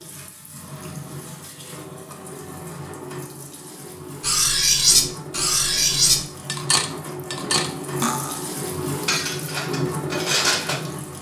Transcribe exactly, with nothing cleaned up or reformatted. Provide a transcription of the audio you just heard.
(no speech)